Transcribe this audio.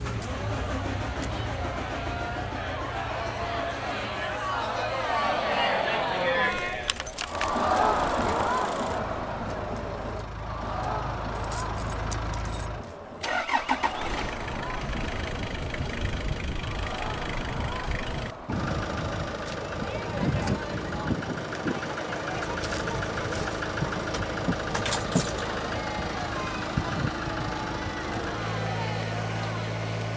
(no speech)